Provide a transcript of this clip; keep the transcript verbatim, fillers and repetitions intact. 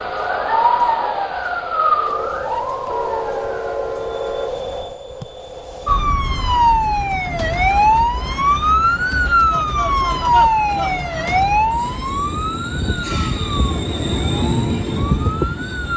(no speech)